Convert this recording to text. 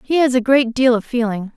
He has a great deal of feeling.